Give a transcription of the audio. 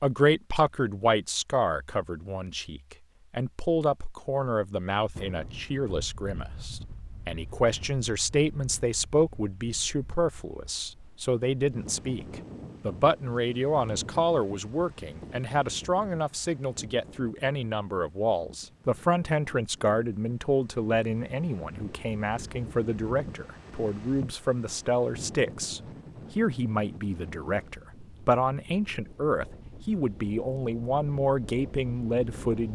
A great puckered white scar covered one cheek, and pulled up a corner of the mouth in a cheerless grimace. Any questions or statements they spoke would be superfluous, so they didn't speak. The button radio on his collar was working and had a strong enough signal to get through any number of walls. The front entrance guard had been told to let in anyone who came asking for the director, toward Rubes from the Stellar Styx. Here he might be the director, but on ancient Earth he would be only one more gaping lead-footed